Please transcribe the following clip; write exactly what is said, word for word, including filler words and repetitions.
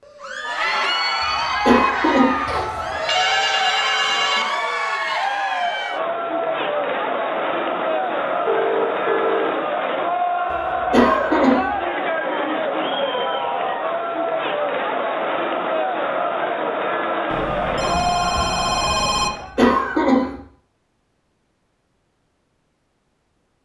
(no speech)